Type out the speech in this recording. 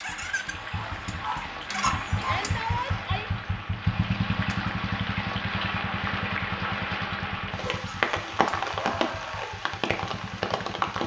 Ang tawag ay